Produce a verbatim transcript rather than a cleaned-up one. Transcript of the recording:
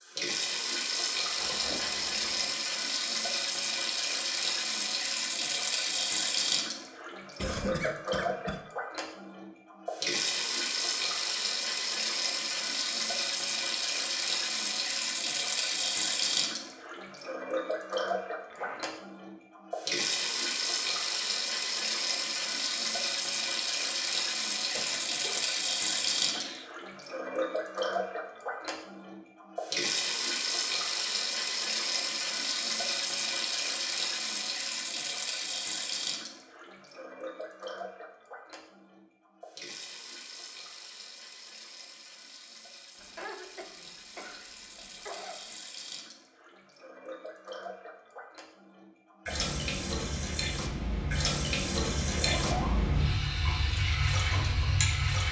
(no speech)